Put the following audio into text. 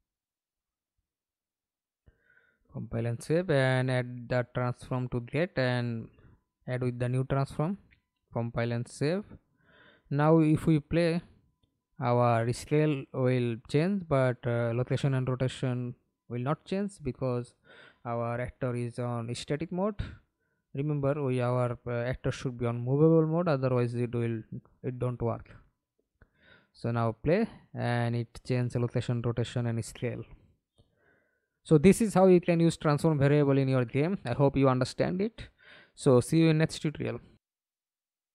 Compile and save, and add the transform to get and add with the new transform. Compile and save. Now if we play, our scale will change, but location and rotation will not change because our actor is on static mode. Remember, our actor should be on movable mode, otherwise it don't work. So now play, and it changes location, rotation and scale. So this is how you can use transform variable in your game. I hope you understand it. So see you in next tutorial.